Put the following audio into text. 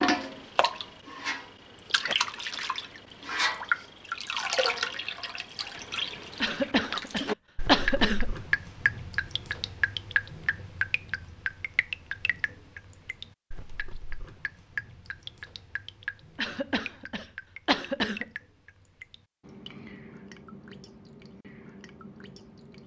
(no speech)